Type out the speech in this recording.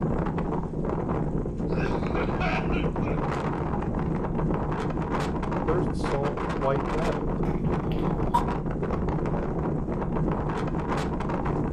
First salt white metal.